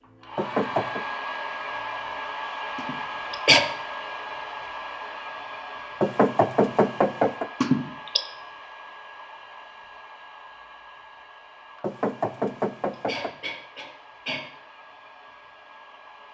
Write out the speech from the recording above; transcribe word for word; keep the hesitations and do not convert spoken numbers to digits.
(no speech)